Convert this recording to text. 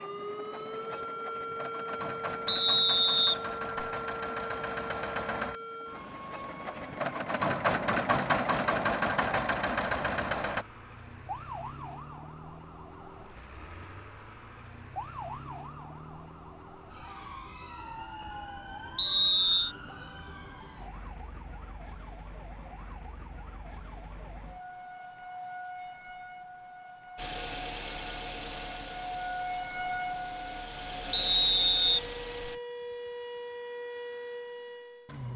(no speech)